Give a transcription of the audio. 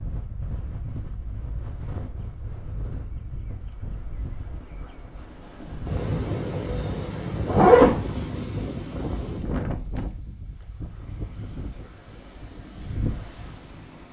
(no speech)